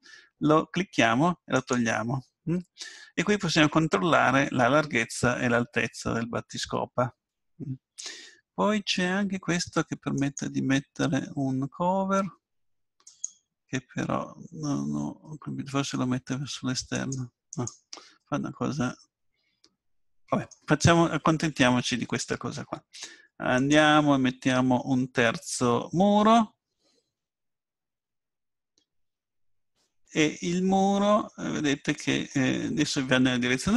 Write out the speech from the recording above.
lo clicchiamo e lo togliamo. E qui possiamo controllare la larghezza e l'altezza del battiscopa. Poi c'è anche questo che permette di mettere un cover, che però forse lo mette verso l'esterno. No, fa una cosa... Vabbè, accontentiamoci di questa cosa qua. Andiamo e mettiamo un terzo muro. E il muro, vedete che adesso va nella direzione